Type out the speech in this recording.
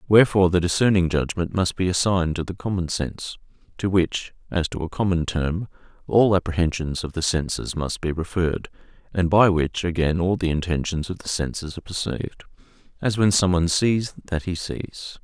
Wherefore the discerning judgment must be assigned to the common sense, to which, as to a common term, all apprehensions of the senses must be referred, and by which, again, all the intentions of the senses are perceived, as when someone sees that he sees.